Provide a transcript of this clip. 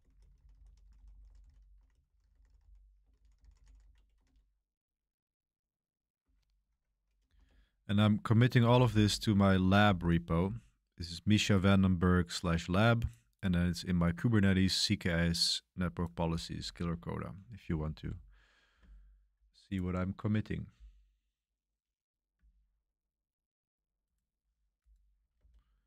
And I'm committing all of this to my lab repo. This is Misha Vandenberg/lab, and then it's in my Kubernetes CKS network policies killer coda, if you want to see what I'm committing.